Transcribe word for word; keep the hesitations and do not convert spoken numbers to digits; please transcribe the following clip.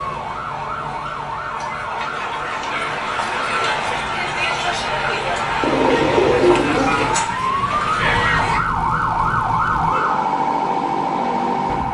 (no speech)